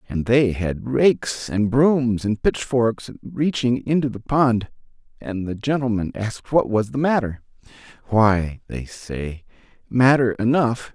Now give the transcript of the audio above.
and they had rakes and brooms and pitchforks reaching into the pond. And the gentleman asked what was the matter. "Why," they say, "matter enough.